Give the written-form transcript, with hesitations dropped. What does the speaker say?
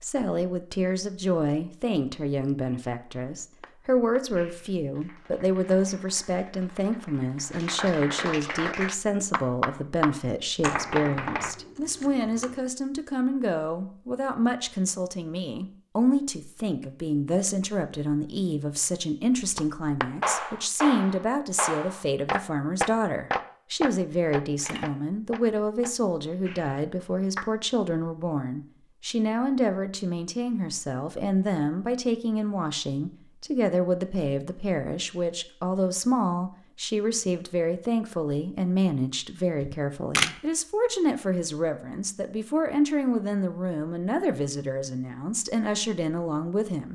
Sally, with tears of joy, thanked her young benefactress. Her words were few, but they were those of respect and thankfulness, and showed she was deeply sensible of the benefit she experienced. Miss Wynne is accustomed to come and go, without much consulting me. Only to think of being thus interrupted on the eve of such an interesting climax, which seemed about to seal the fate of the farmer's daughter. She was a very decent woman, the widow of a soldier who died before his poor children were born. She now endeavored to maintain herself and them by taking in washing, together with the pay of the parish, which, although small, she received very thankfully and managed very carefully. It is fortunate for his reverence that before entering within the room another visitor is announced and ushered in along with him.